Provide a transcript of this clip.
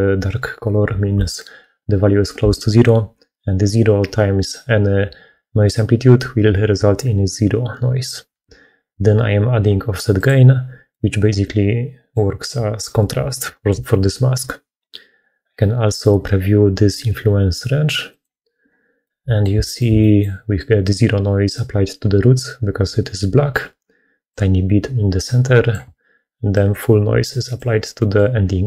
dark color means the value is close to 0, and the 0 times any noise amplitude will result in 0 noise. Then I am adding offset gain, which basically works as contrast for this mask. I can also preview this influence range, and you see we get 0 noise applied to the roots because it is black, tiny bit in the center, and then full noise is applied to the ending